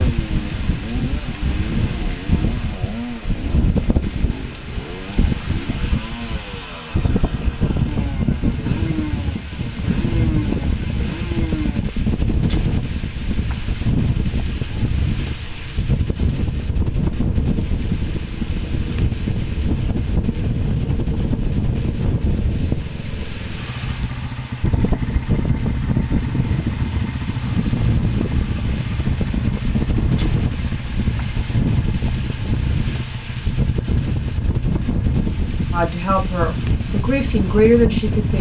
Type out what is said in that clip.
To help her. The grief seemed greater than she could bear.